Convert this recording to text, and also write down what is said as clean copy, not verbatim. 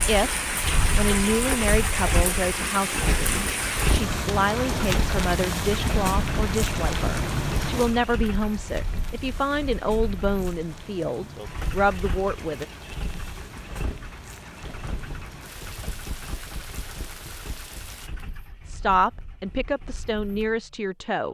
If, when a newly married couple goes housekeeping, she slyly takes her mother's dishcloth or dishwiper, she will never be homesick. If you find an old bone in the field, rub the wart with it. Stop and pick up the stone nearest to your toe.